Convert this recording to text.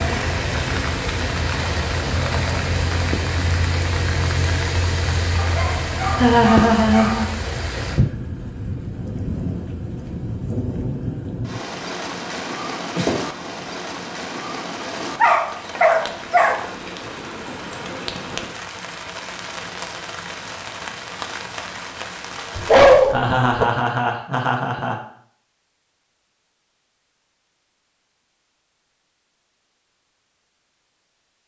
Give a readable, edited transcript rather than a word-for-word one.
(no speech)